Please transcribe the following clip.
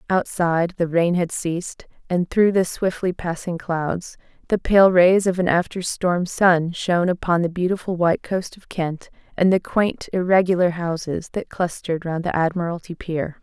Outside, the rain had ceased, and through the swiftly passing clouds, the pale rays of an after-storm sun shone upon the beautiful white coast of Kent and the quaint, irregular houses that clustered round the Admiralty Pier.